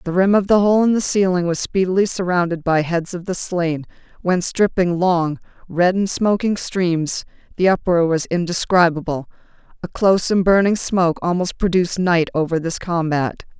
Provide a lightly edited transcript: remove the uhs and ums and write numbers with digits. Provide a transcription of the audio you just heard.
The rim of the hole in the ceiling was speedily surrounded by heads of the slain, whence dripping long, red and smoking streams. The uproar was indescribable. A close and burning smoke almost produced night over this combat.